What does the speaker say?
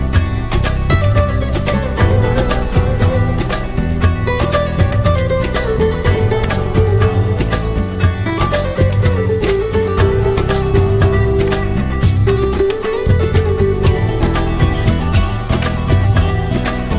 (no speech)